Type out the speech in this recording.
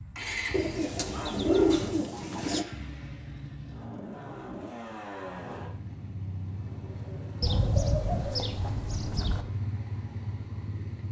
(no speech)